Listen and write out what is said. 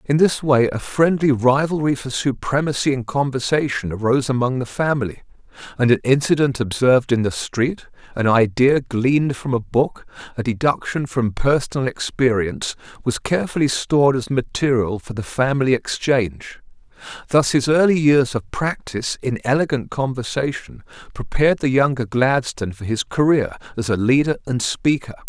In this way, a friendly rivalry for supremacy in conversation arose among the family, and an incident observed in the street, an idea gleaned from a book, a deduction from personal experience, was carefully stored as material for the family exchange. Thus his early years of practice in elegant conversation prepared the younger Gladstone for his career as a leader and speaker.